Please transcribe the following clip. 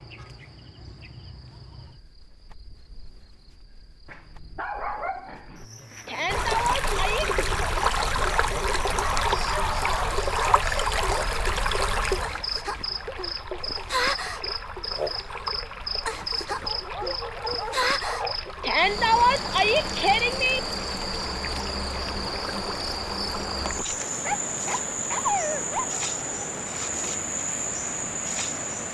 $10? Are you kidding me?